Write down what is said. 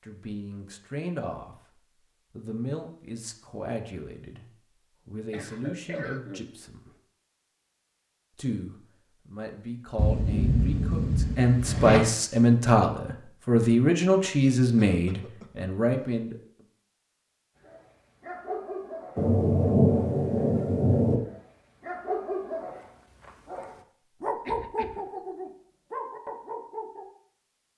After being strained off, the milk is coagulated with a solution of gypsum. 2. Might be called a recooked and spiced Emmentaler, for the original cheese is made and ripened.